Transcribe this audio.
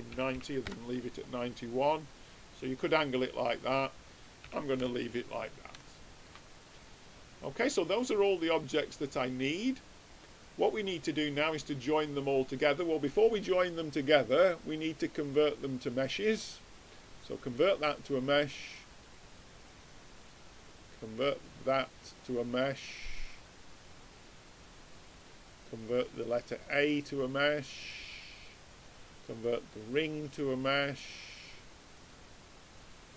90 and then leave it at 91. So you could angle it like that. I'm going to leave it like that. Okay, so those are all the objects that I need. What we need to do now is to join them all together. Well, before we join them together, we need to convert them to meshes. So convert that to a mesh. Convert that to a mesh. Convert the letter A to a mesh. Convert the ring to a mesh.